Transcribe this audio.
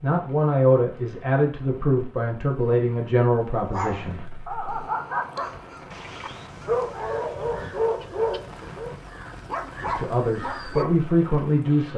Not one iota is added to the proof by interpolating a general proposition. To others, but we frequently do so.